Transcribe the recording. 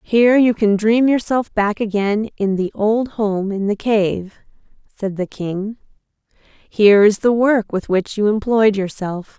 "Here you can dream yourself back again in the old home in the cave," said the king. "Here is the work with which you employed yourself.